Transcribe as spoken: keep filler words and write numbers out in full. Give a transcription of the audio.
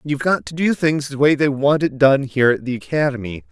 You've got to do things the way they want it done here at the Academy.